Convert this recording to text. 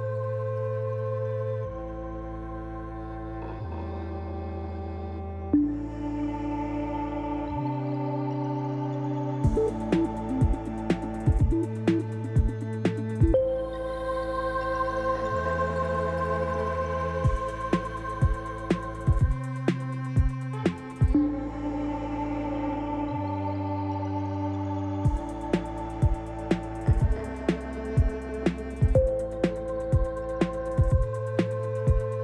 (no speech)